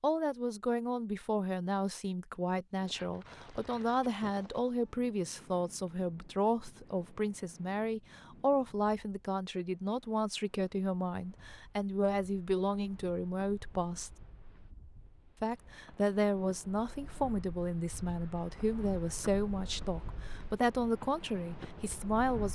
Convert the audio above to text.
All that was going on before her now seemed quite natural, but on the other hand, all her previous thoughts of her betrothed, of Princess Mary, or of life in the country did not once recur to her mind, and were as if belonging to a remote past. The fact that there was nothing formidable in this man about whom there was so much talk, but that on the contrary, his smile was